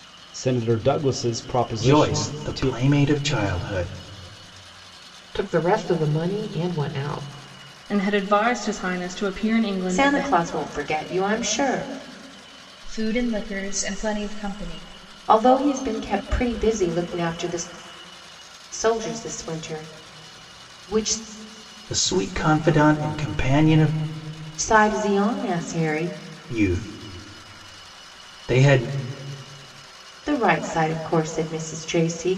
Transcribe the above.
Senator Douglas's proposition. Joyce, the playmate of childhood, took the rest of the money and went out, and had advised His Highness to appear in England. Santa Claus won't forget you, I'm sure. Food and liquors and plenty of company. Although he's been kept pretty busy looking after the soldiers this winter, which the sweet confidant and companion of side is he on, asked Harry. Youth. They had the right side, of course, said Mrs. Tracy.